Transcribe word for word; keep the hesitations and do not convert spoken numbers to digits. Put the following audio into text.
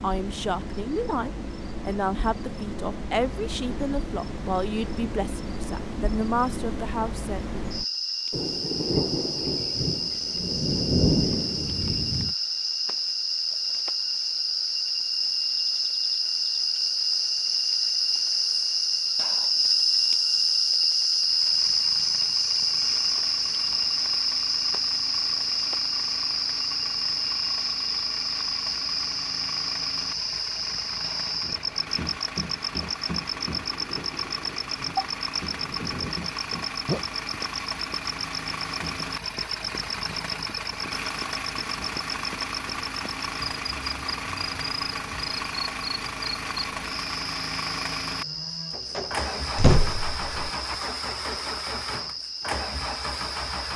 I am sharpening the knife, and I'll have the feet off every sheep in the flock while you'd be blessing yourself." Then the master of the house said,